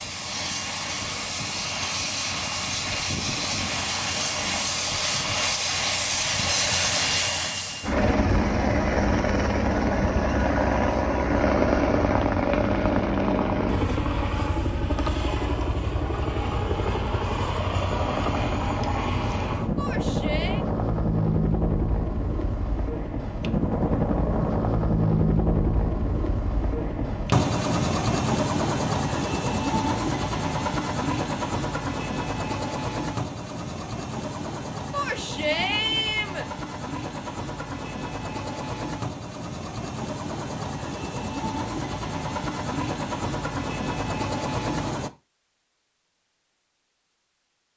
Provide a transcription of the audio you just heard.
(no speech)